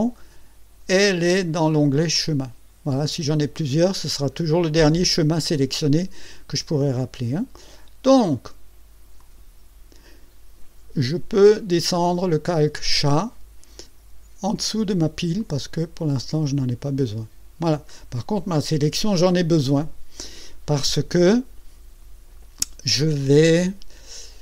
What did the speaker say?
elle est dans l'onglet chemin. Voilà, si j'en ai plusieurs, ce sera toujours le dernier chemin sélectionné que je pourrais rappeler. Donc, je peux descendre le calque chat en dessous de ma pile parce que pour l'instant je n'en ai pas besoin. Voilà. Par contre ma sélection j'en ai besoin parce que je vais